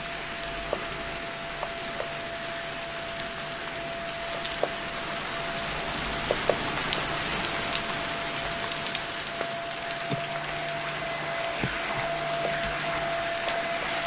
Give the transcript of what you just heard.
(no speech)